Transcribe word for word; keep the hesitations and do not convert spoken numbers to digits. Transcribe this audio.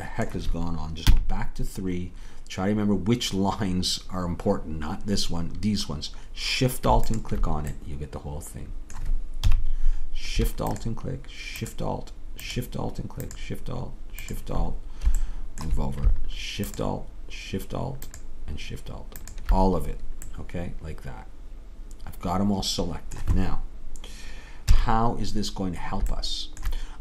the heck is going on? Just go back to three. Try to remember which lines are important, not this one, these ones. Shift Alt and click on it. You get the whole thing. Shift Alt and click, Shift Alt, Shift Alt and click, Shift Alt, Shift Alt, move over, Shift Alt, Shift Alt, and Shift Alt. All of it, okay, like that. I've got them all selected. Now, how is this going to help us?